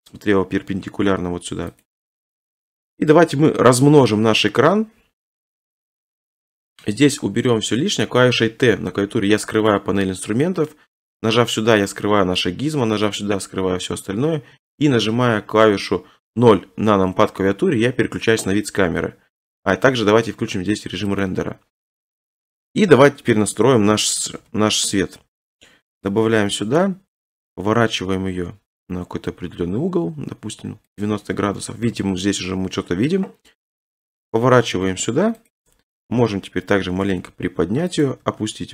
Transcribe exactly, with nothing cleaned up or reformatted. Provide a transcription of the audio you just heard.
смотрела перпендикулярно вот сюда. И давайте мы размножим наш экран. Здесь уберем все лишнее. Клавишей Т на клавиатуре я скрываю панель инструментов. Нажав сюда, я скрываю наше гизмо. Нажав сюда, скрываю все остальное. И нажимая клавишу ноль на нампад клавиатуре, я переключаюсь на вид с камеры. А также давайте включим здесь режим рендера. И давайте теперь настроим наш, наш свет. Добавляем сюда. Поворачиваем ее на какой-то определенный угол. Допустим, девяносто градусов. Видите, мы здесь уже мы что-то видим. Поворачиваем сюда. Можем теперь также маленько приподнять ее, опустить